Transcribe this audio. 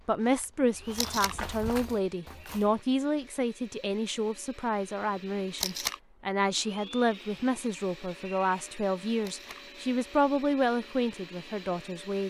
But Miss Bruce was a taciturn old lady, not easily excited to any show of surprise or admiration, and as she had lived with Mrs. Roper for the last 12 years, she was probably well acquainted with her daughter's ways.